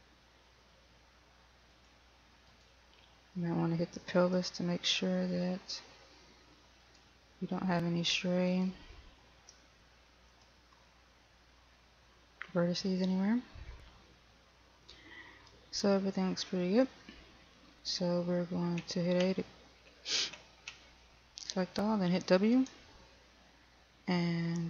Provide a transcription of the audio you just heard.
You might want to hit the pelvis to make sure that you don't have any stray vertices anywhere. So everything looks pretty good. So we're going to hit A to select all, then hit W, and